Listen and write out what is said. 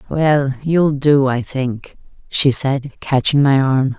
"Well, you'll do, I think," she said, catching my arm.